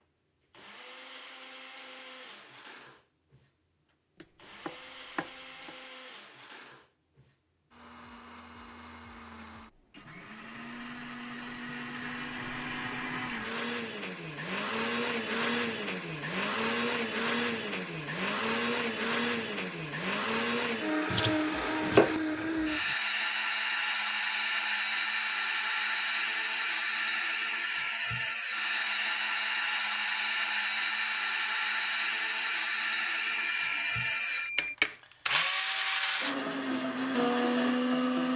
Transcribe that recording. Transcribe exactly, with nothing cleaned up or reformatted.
(no speech)